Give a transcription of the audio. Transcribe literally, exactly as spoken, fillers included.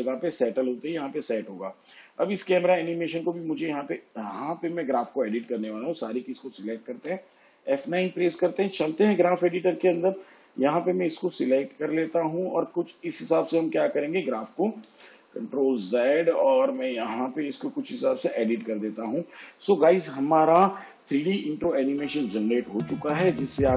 जगह पे सेटल होते हैं, यहाँ पे सेट होगा। अब इस कैमरा एनिमेशन को भी मुझे यहाँ पे यहाँ पे मैं ग्राफ को एडिट करने वाला हूँ। सारी की इसको सिलेक्ट करते हैं, एफ नाइन प्रेस करते हैं, चलते हैं ग्राफ एडिटर के अंदर। यहाँ पे मैं इसको सिलेक्ट कर लेता हूँ और कुछ इस हिसाब से हम क्या करेंगे, ग्राफ को कंट्रोल जेड और मैं यहाँ पे इसको कुछ हिसाब से एडिट कर देता हूँ। सो गाइस, हमारा three D intro animation generate हो चुका है, जिससे आप